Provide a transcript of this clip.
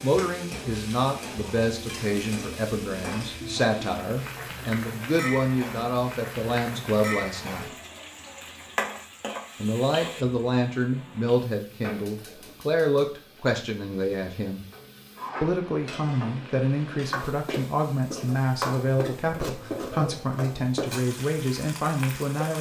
Motoring is not the best occasion for epigrams, satire, and the good one you got off at the Lambs Club last night. In the light of the lantern Milt had kindled, Claire looked questioningly at him. Political economy, that an increase in production augments the mass of available capital, consequently tends to raise wages, and finally to annihilate